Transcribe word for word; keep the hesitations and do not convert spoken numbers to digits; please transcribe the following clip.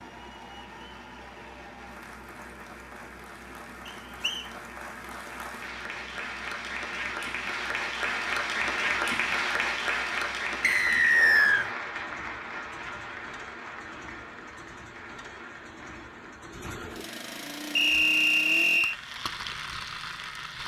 (no speech)